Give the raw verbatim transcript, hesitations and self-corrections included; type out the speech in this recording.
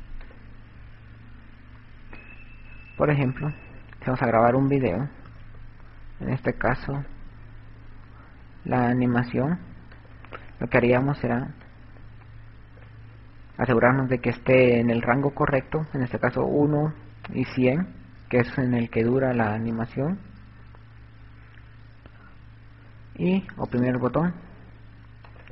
Por ejemplo, si vamos a grabar un video, en este caso la animación, lo que haríamos será asegurarnos de que esté en el rango correcto, en este caso uno y cien, que es en el que dura la animación, y oprimir el botón